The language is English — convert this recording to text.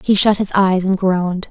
He shut his eyes and groaned.